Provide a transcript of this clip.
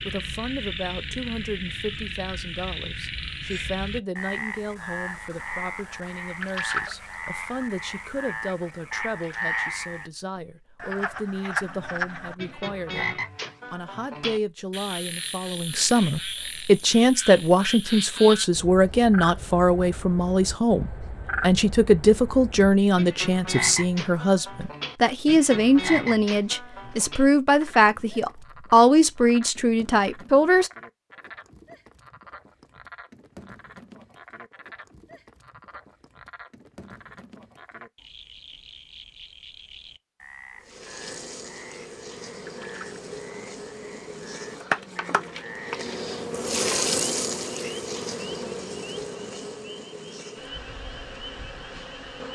With a fund of about $250,000, she founded the Nightingale Home for the Proper Training of Nurses, a fund that she could have doubled or trebled had she so desired, or if the needs of the home had required it. On a hot day of July in the following summer, it chanced that Washington's forces were again not far away from Molly's home, and she took a difficult journey on the chance of seeing her husband. That he is of ancient lineage is proved by the fact that he always breeds true to type. Shoulders.